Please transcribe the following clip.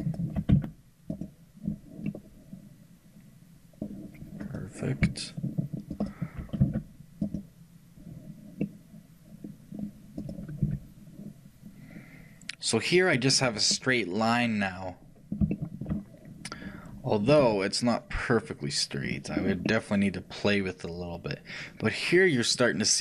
Perfect. So here I just have a straight line now. Although it's not perfectly straight, I would definitely need to play with it a little bit. But here you're starting to see